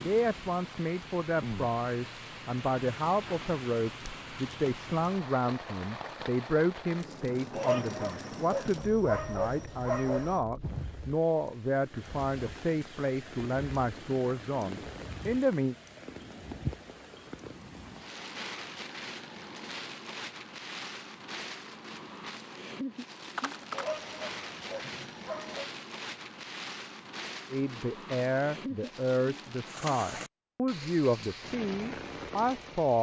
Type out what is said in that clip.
They at once made for their prize, and by the help of a rope which they slung round him, they brought him safe on the beach. What to do at night I knew not, nor where to find a safe place to land my stores on. In the meantime the air, the earth, the sky. Full view of the sea, I thought